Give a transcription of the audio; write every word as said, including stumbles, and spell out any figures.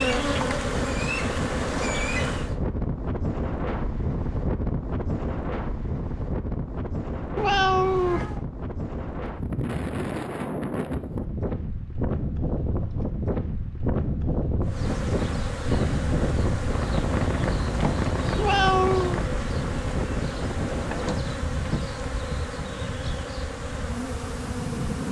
(no speech)